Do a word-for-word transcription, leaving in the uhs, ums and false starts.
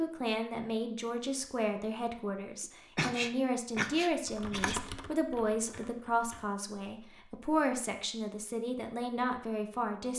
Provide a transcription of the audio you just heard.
a clan that made Georgia Square their headquarters, and their nearest and dearest enemies were the boys of the Cross Causeway, a poorer section of the city that lay not very far distant.